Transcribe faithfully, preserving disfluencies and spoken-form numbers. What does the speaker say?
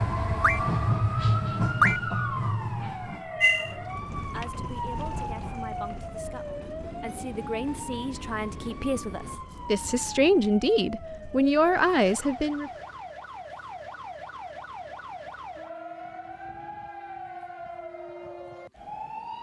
As to be able to get from my bunk to the scuttle and see the great seas trying to keep pace with us. This is strange indeed, when your eyes have been...